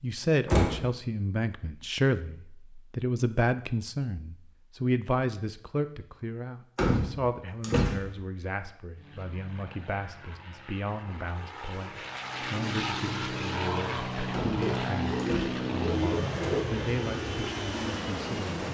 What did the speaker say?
You said on Chelsea Embankment, surely, that it was a bad concern, so we advised this clerk to clear out. We saw that Helen's nerves were exasperated by the unlucky Bass business beyond the bounds of politeness. No longer excused for the peculiar transit on the morrow, and daylight pushed us inconsiderable.